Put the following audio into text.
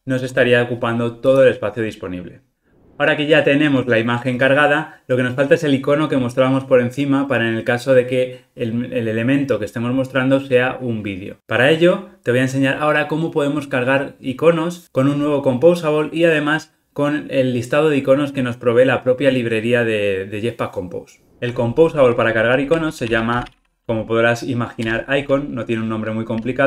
nos estaría ocupando todo el espacio disponible. Ahora que ya tenemos la imagen cargada, lo que nos falta es el icono que mostrábamos por encima para en el caso de que el elemento que estemos mostrando sea un vídeo. Para ello, te voy a enseñar ahora cómo podemos cargar iconos con un nuevo Composable y además con el listado de iconos que nos provee la propia librería de Jetpack Compose. El Composable para cargar iconos se llama, como podrás imaginar, Icon, no tiene un nombre muy complicado.